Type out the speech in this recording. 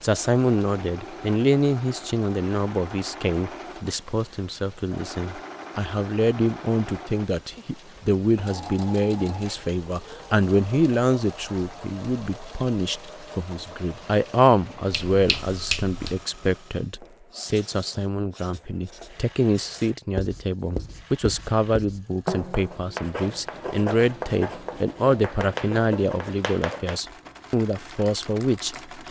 Sir Simon nodded, and leaning his chin on the knob of his cane, disposed himself to listen. I have led him on to think that the will has been made in his favor, and when he learns the truth, he will be punished for his greed. I am, as well as can be expected, said Sir Simon grumpily, taking his seat near the table, which was covered with books and papers and briefs and red tape and all the paraphernalia of legal affairs, with a force for which